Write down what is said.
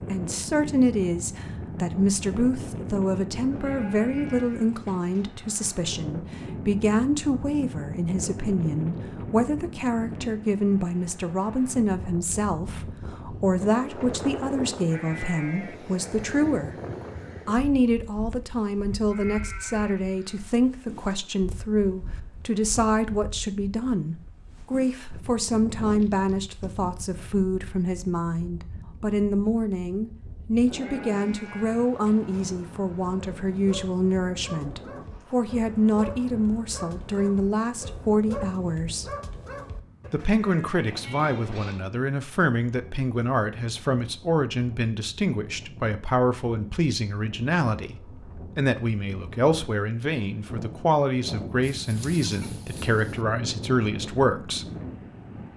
And certain it is that Mr. Booth, though of a temper very little inclined to suspicion, began to waver in his opinion whether the character given by Mr. Robinson of himself, or that which the others gave of him, was the truer. I needed all the time until the next Saturday to think the question through, to decide what should be done. Grief for some time banished the thoughts of food from his mind, but in the morning nature began to grow uneasy for want of her usual nourishment, for he had not eaten a morsel during the last 40 hours. The Penguin critics vie with one another in affirming that Penguin art has from its origin been distinguished by a powerful and pleasing originality, and that we may look elsewhere in vain for the qualities of grace and reason that characterize its earliest works.